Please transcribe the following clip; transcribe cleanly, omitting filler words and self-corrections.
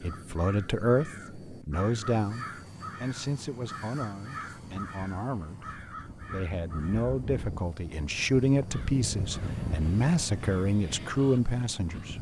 It floated to Earth, nose down, and since it was unarmed and unarmored, they had no difficulty in shooting it to pieces and massacring its crew and passengers.